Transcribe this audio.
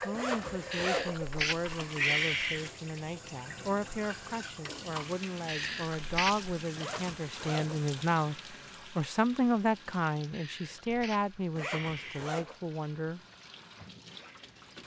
Common association of the word was a yellow face and a nightcap, or a pair of crutches, or a wooden leg, or a dog with a decanter stand in his mouth, or something of that kind, and she stared at me with the most delightful wonder.